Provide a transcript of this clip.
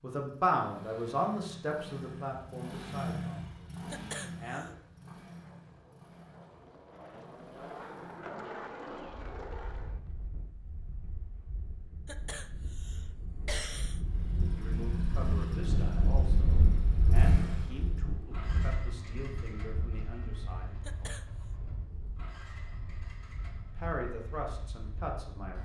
With a bound, I was on the steps of the platform beside Tom, and he removed the cover of this time also, and with a keen tool cut the steel finger from the underside, parried the thrusts and cuts of my